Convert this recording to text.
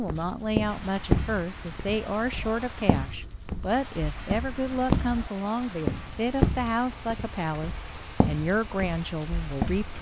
will not lay out much at first, as they are short of cash, but if ever good luck comes along they'll fit up the house like a palace, and your grandchildren will reap